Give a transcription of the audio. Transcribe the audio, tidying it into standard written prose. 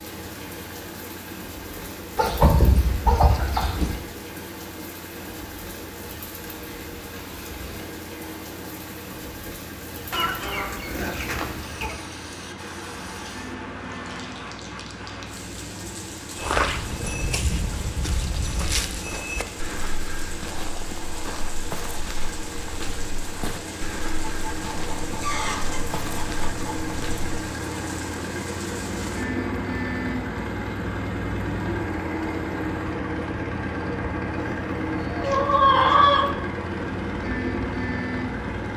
(no speech)